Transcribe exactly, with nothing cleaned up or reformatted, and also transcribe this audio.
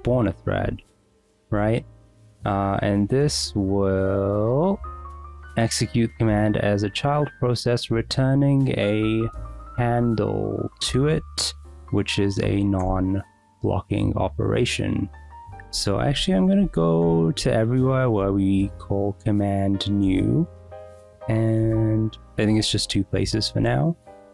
spawn a thread, right? Uh, and this will execute command as a child process, returning a handle to it, which is a non-blocking operation. So actually I'm going to go to everywhere where we call command new, and I think it's just two places for now.